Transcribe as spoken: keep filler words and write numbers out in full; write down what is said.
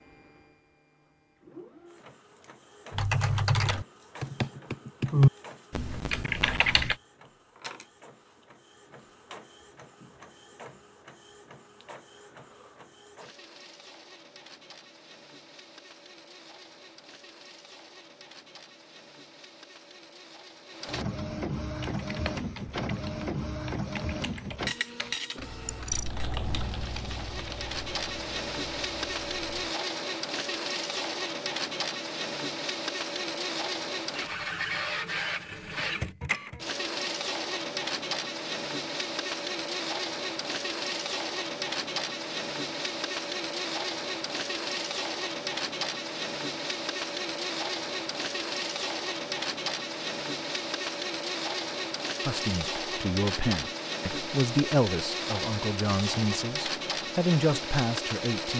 Justine, to your pen, was the eldest of Uncle John's nieces, having just passed her eighteenth